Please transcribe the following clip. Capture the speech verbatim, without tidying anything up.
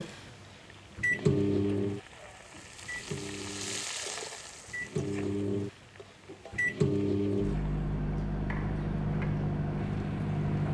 (no speech)